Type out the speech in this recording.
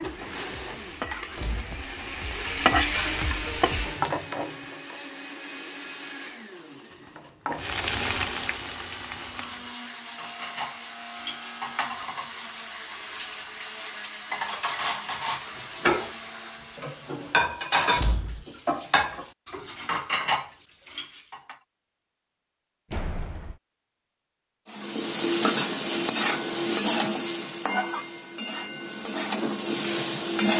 (no speech)